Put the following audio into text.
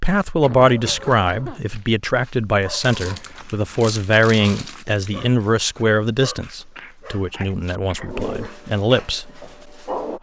Path will a body describe if it be attracted by a center with a force varying as the inverse square of the distance? To which Newton at once replied, an ellipse.